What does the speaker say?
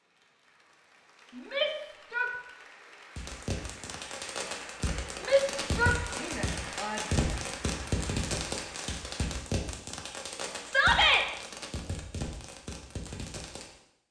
(no speech)